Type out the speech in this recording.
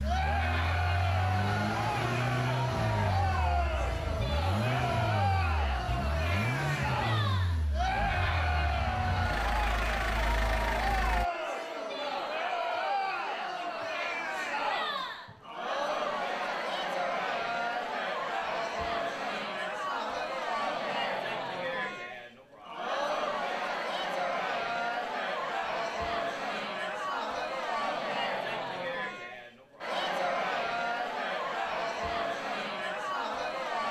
(no speech)